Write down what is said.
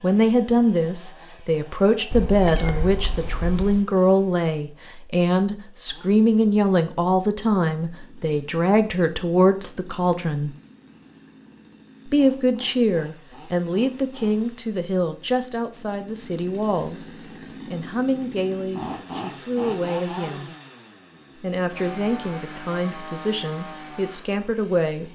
When they had done this, they approached the bed on which the trembling girl lay, and, screaming and yelling all the time, they dragged her towards the cauldron. "Be of good cheer, and lead the king to the hill just outside the city walls." And humming gaily, she flew away again. And after thanking the kind physician, it scampered away